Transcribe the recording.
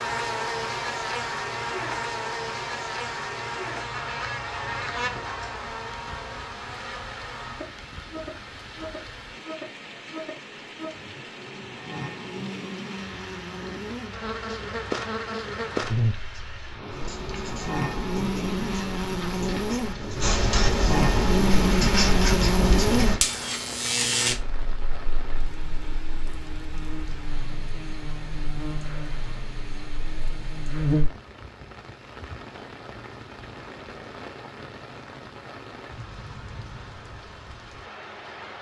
(no speech)